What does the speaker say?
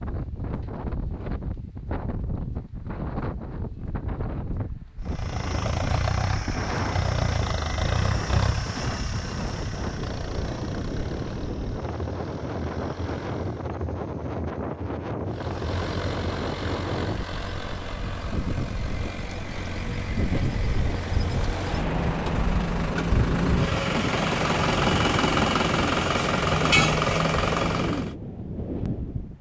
(no speech)